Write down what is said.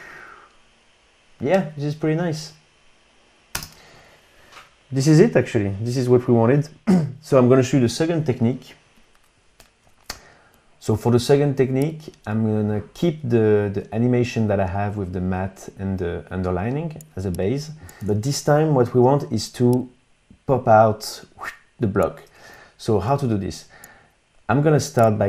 yeah, this is pretty nice. This is it actually, this is what we wanted. So I'm going to show you the second technique. So for the second technique, I'm going to keep the animation that I have with the matte and the underlining as a base. But this time what we want is to pop out the block. So how to do this? I'm going to start by